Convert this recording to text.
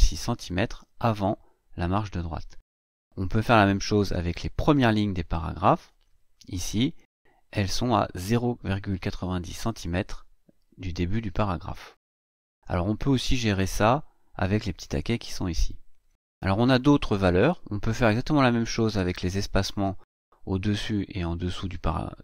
6 cm avant la marge de droite. On peut faire la même chose avec les premières lignes des paragraphes. Ici, elles sont à 0,90 cm du début du paragraphe. Alors on peut aussi gérer ça avec les petits taquets qui sont ici. Alors on a d'autres valeurs. On peut faire exactement la même chose avec les espacements au-dessus et en dessous du